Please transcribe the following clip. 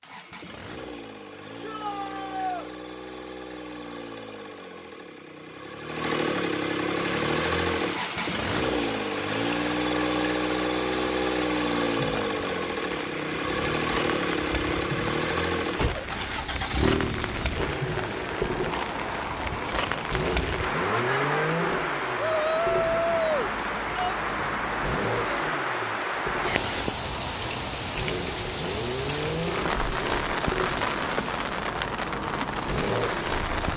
(no speech)